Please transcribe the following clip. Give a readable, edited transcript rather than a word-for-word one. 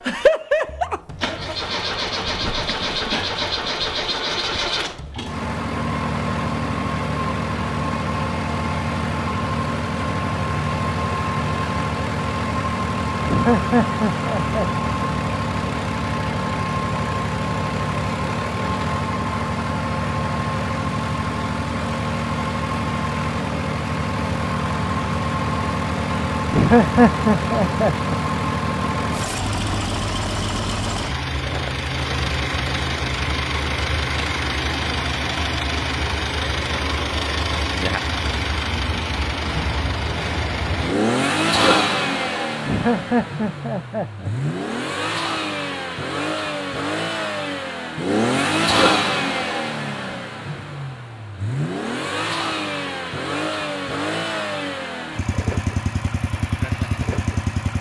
(no speech)